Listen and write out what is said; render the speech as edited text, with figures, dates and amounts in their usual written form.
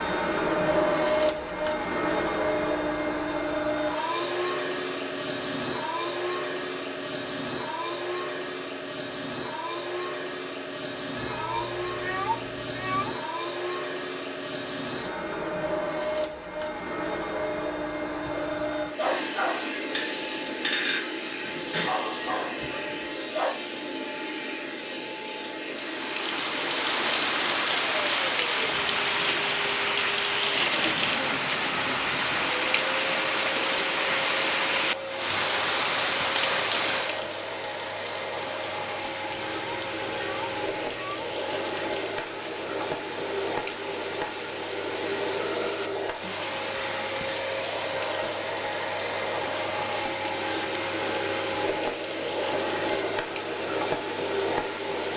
(no speech)